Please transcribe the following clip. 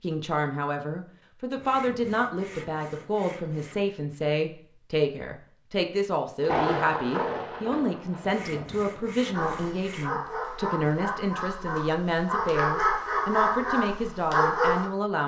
King Charm, however, for the father did not lift the bag of gold from his safe and say, "Take her, take this also, be happy." He only consented to a provisional engagement, took an earnest interest in the young man's affairs, and offered to make his daughter an annual allowance